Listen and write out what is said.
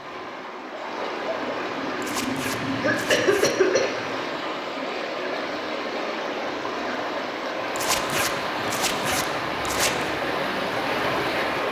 (no speech)